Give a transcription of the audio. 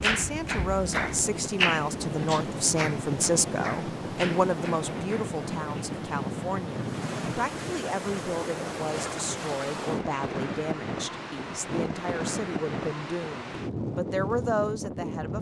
In Santa Rosa, 60 miles to the north of San Francisco, and one of the most beautiful towns of California, practically every building was destroyed or badly damaged. The entire city would have been doomed. But there were those at the head of a